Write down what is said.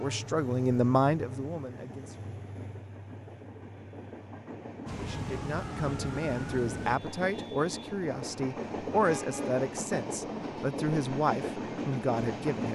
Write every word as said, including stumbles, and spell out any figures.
We're struggling in the mind of the woman against her. Salvation did not come to man through his appetite or his curiosity or his aesthetic sense, but through his wife, whom God had given him.